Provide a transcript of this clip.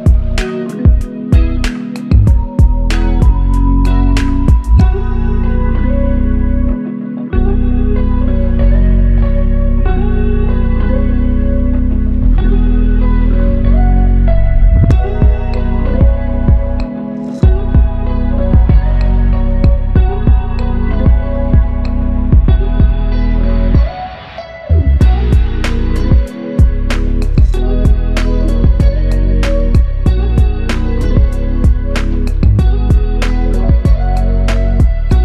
(no speech)